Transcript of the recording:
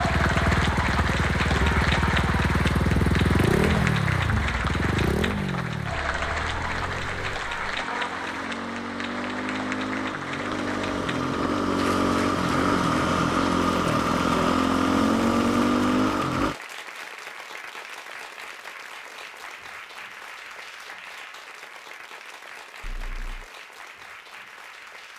(no speech)